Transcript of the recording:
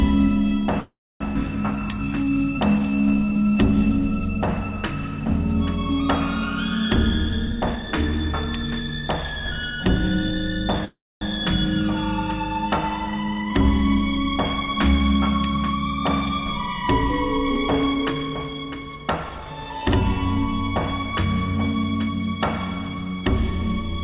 (no speech)